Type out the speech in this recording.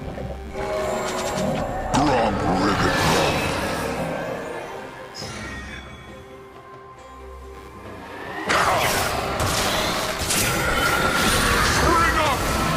(no speech)